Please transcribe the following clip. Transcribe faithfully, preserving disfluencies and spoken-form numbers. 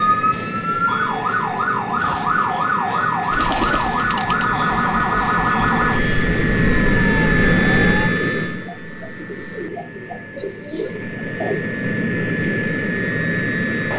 (no speech)